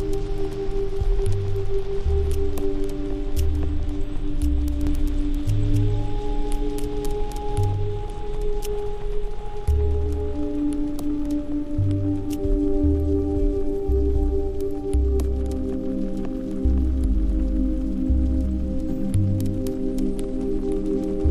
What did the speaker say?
(no speech)